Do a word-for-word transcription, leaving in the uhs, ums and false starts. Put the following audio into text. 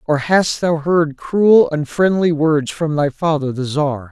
Or hast thou heard cruel, unfriendly words from thy father the Tsar?